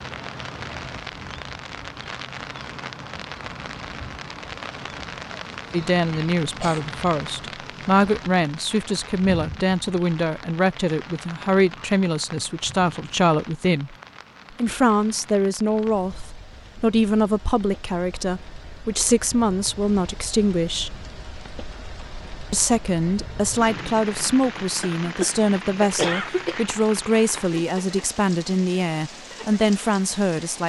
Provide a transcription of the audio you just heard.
Down in the nearest part of the forest. Margaret ran, swift as Camilla, down to the window and rapped at it with a hurried tremulousness which startled Charlotte within. In France there is no wrath, not even of a public character, which 6 months will not extinguish. A second, a slight cloud of smoke was seen at the stern of the vessel, which rose gracefully as it expanded in the air, and then Franz heard a slight